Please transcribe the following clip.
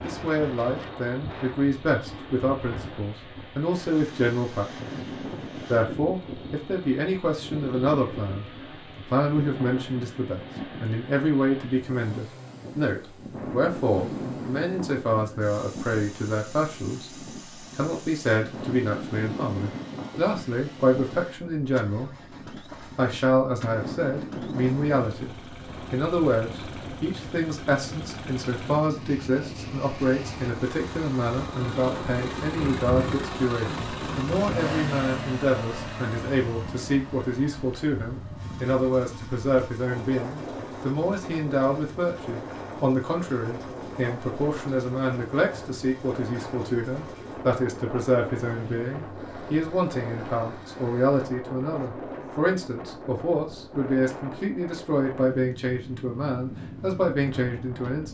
This way of life, then, agrees best with our principles, and also with general practice. Therefore, if there be any question of another plan, the plan we have mentioned is the best, and in every way to be commended. Note, wherefore, men, insofar as they are a prey to their passions, cannot be said to be naturally in harmony. Lastly, by perfection in general, I shall, as I have said, mean reality. In other words, each thing's essence insofar as it exists and operates in a particular manner and without paying any regard to its duration. The more every man endeavours and is able to seek what is useful to him, in other words to preserve his own being, the more is he endowed with virtue. On the contrary, in proportion as a man neglects to seek what is useful to him, that is to preserve his own being, he is wanting in balance or reality to another. For instance, a horse would be as completely destroyed by being changed into a man as by being changed into an insect.